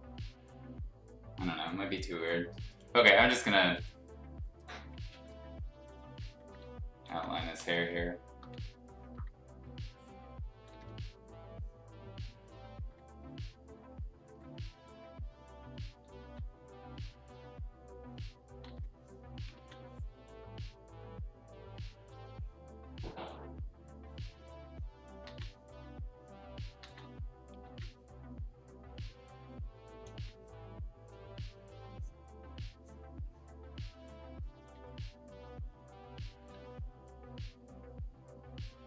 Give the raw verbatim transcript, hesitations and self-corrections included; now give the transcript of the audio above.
I don't know, it might be too weird. Okay, I'm just gonna outline his hair here.